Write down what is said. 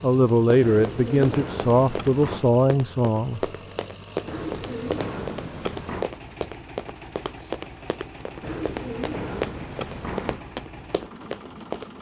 A little later it begins its soft little sawing song.